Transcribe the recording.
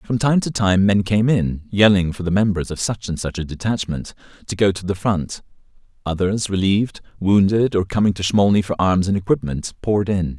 From time to time men came in, yelling for the members of such and such a detachment to go to the front. Others, relieved, wounded, or coming to Smolny for arms and equipment, poured in.